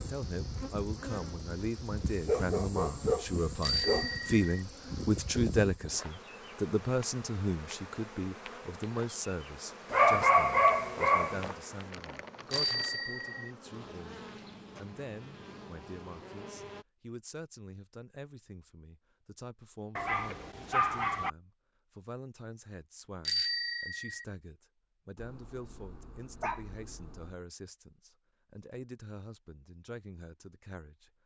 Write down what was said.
"Tell him I will come when I leave my dear grandmamma," she replied, feeling, with true delicacy, that the person to whom she could be of the most service just then was Madame de Saint Méran. "God has supported me through all. And then, my dear Marquise, he would certainly have done everything for me that I performed for him, just in time, for Valentine's head swam, and she staggered. Madame de Villefort instantly hastened to her assistance, and aided her husband in dragging her to the carriage.